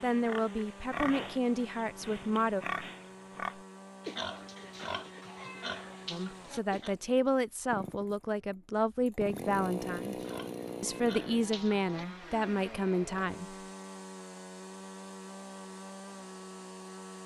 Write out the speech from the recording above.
Then there will be peppermint candy hearts with motto, so that the table itself will look like a lovely big valentine. As for the ease of manner, that might come in time.